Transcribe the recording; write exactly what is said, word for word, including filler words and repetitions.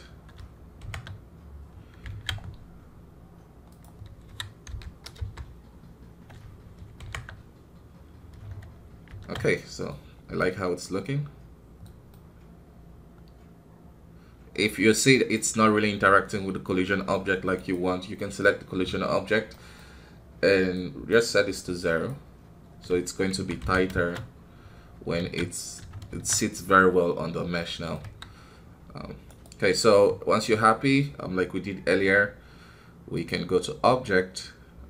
Okay, so I like how it's looking. If you see that it's not really interacting with the collision object like you want, you can select the collision object and just set this to zero. So it's going to be tighter when it's it sits very well on the mesh now. Um, okay, so once you're happy, um, like we did earlier, we can go to object